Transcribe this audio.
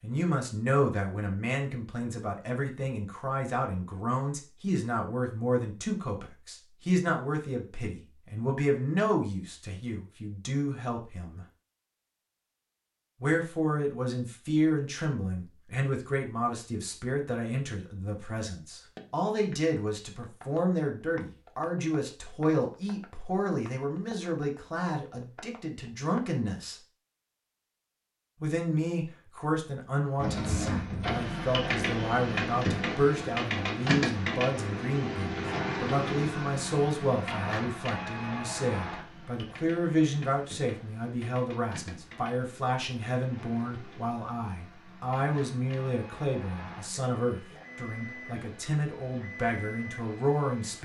And you must know that when a man complains about everything and cries out and groans, he is not worth more than 2 kopecks. He is not worthy of pity, and will be of no use to you if you do help him. Wherefore it was in fear and trembling, and with great modesty of spirit, that I entered the presence. All they did was to perform their dirty, arduous toil, eat poorly. They were miserably clad, addicted to drunkenness. Within me coursed an unwonted sad. I felt as though I were about to burst out in the leaves and buds and green things. But luckily for my soul's welfare, I reflected and was saved. By the clearer vision vouchsafed me, I beheld Erasmus, fire flashing heaven born, while I was merely a clay born, a son of earth, entering like a timid old beggar into a roaring spirit.